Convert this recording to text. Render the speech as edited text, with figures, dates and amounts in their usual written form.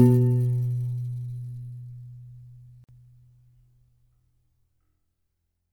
(no speech)